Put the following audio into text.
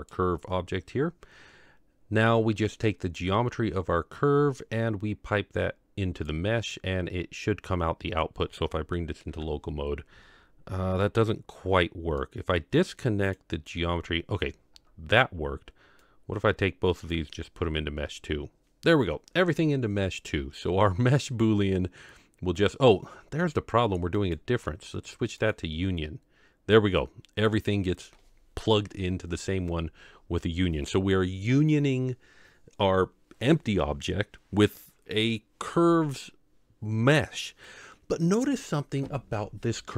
our curve object here. Now we just take the geometry of our curve and we pipe that into the mesh, and it should come out the output. So if I bring this into local mode, that doesn't quite work. If I disconnect the geometry, okay, that worked. What if I take both of these, just put them into mesh 2? There we go. Everything into mesh 2. So our mesh Boolean will just, oh, there's the problem. We're doing a difference. Let's switch that to union. There we go. Everything gets plugged into the same one with a union. So we are unioning our empty object with a curves mesh. But notice something about this curve.